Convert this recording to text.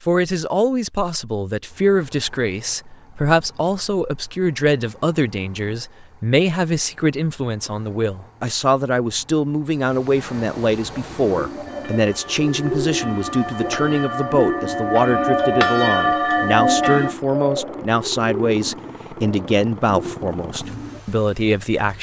For it is always possible that fear of disgrace, perhaps also obscure dread of other dangers, may have a secret influence on the will. I saw that I was still moving on away from that light as before, and that its changing position was due to the turning of the boat as the water drifted it along, now stern foremost, now sideways, and again bow foremost. Ability of the action